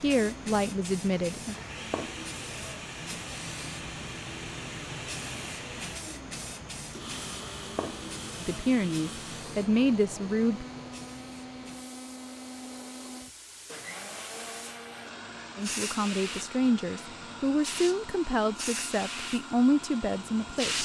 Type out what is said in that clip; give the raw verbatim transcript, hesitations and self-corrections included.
Here, light was admitted. The Pyrenees had made this rude to accommodate the strangers, who were soon compelled to accept the only two beds in the place.